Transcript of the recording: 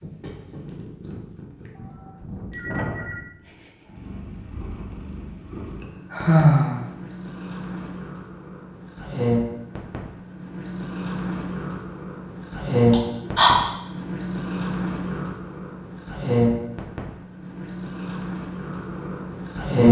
Eh, eh, eh, eh.